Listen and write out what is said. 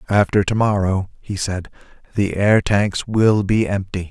After tomorrow, he said, the air tanks will be empty.